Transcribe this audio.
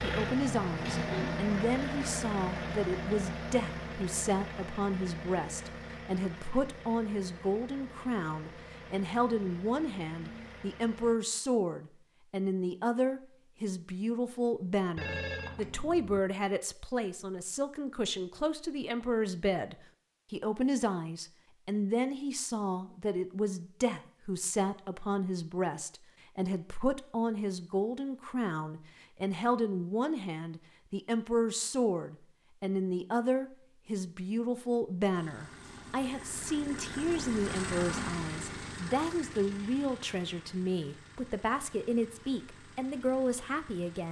He opened his eyes, and then he saw that it was Death who sat upon his breast, and had put on his golden crown, and held in one hand the emperor's sword, and in the other his beautiful banner. The toy bird had its place on a silken cushion close to the emperor's bed. He opened his eyes, and then he saw that it was Death who sat upon his breast, and had put on his golden crown, and held in one hand the emperor's sword, and in the other his beautiful banner. I have seen tears in the emperor's eyes. That is the real treasure to me. With the basket in its beak, and the girl was happy again.